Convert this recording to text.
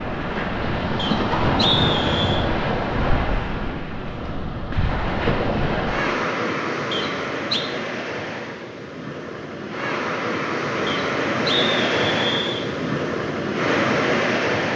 (no speech)